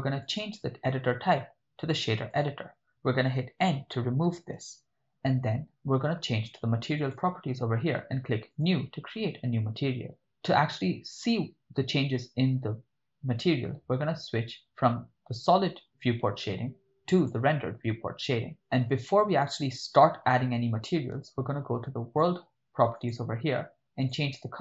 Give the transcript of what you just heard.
We're going to change the editor type to the shader editor. We're going to hit N to remove this. And then we're going to change to the material properties over here and click New to create a new material. To actually see the changes in the material, we're going to switch from the solid viewport shading to the rendered viewport shading. And before we actually start adding any materials, we're going to go to the world properties over here and change the